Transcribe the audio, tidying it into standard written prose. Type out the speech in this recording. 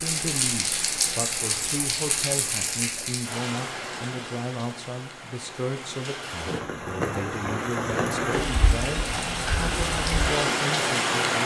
in the lead, but for 2 hotel hackneys being blown up on the drive outside the skirts of a car. They delivered that special drive after having brought in